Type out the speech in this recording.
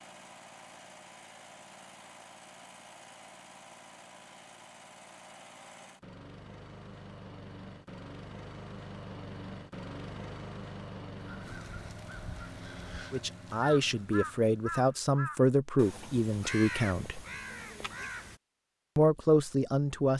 Which I should be afraid without some further proof even to recount. More closely unto us